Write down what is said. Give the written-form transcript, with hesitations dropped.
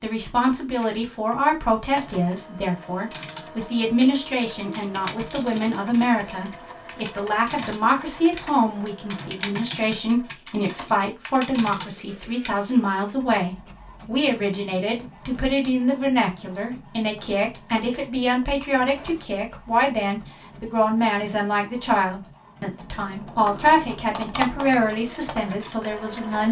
The responsibility for our protest is, therefore, with the administration and not with the women of America. If the lack of democracy at home weakens the administration in its fight for democracy 3,000 miles away. We originated, to put it in the vernacular, in a kick, and if it be unpatriotic to kick, why then, the grown man is unlike the child. At the time, all traffic had been temporarily suspended, so there was none